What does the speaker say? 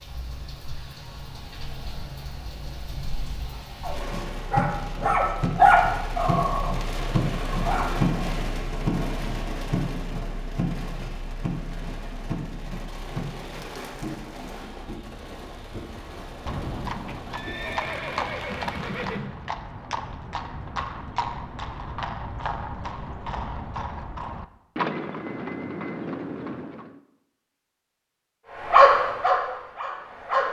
(no speech)